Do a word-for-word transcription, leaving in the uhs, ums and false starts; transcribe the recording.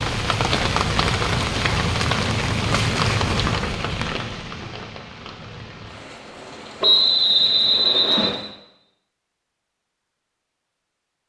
(no speech)